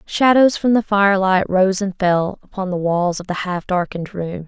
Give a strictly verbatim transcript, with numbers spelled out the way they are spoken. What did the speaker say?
Shadows from the firelight rose and fell upon the walls of the half-darkened room.